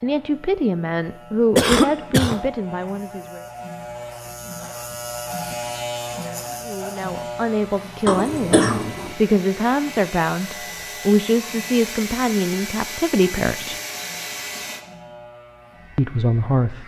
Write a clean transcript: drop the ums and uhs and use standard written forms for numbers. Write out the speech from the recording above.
And yet you pity a man who, without being bitten by one of his who, now unable to kill anyone, because his hands are bound, wishes to see his companion in captivity perish. It was on the hearth